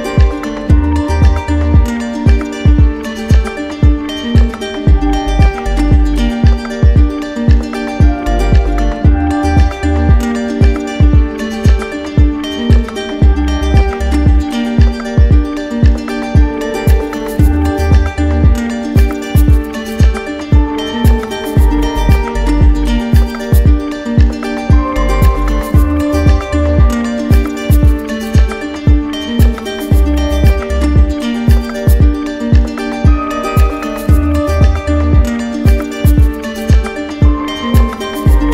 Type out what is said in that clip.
(no speech)